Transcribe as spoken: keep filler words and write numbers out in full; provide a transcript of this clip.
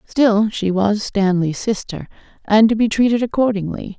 Still, she was Stanley's sister, and to be treated accordingly.